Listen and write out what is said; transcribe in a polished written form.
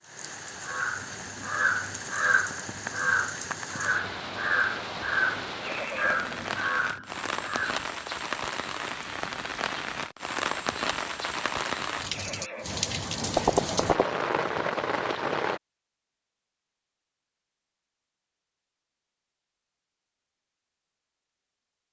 (no speech)